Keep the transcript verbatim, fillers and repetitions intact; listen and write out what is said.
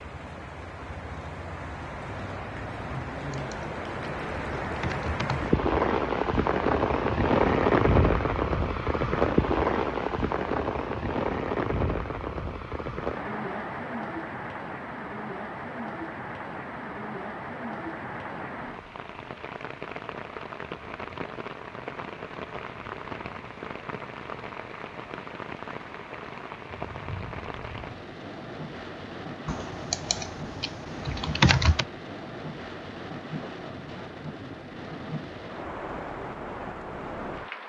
(no speech)